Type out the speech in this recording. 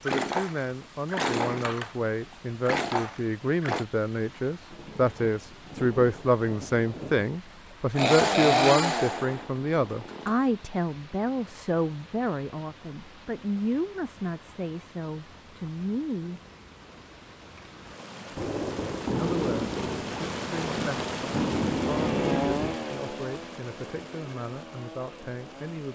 For the two men are not in one another's way in virtue of the agreement of their natures, that is, through both loving the same thing, but in virtue of one differing from the other. I tell Belle so very often, but you must not say so to me. In other words, each brings benefit, far more to operate in a particular manner and without paying any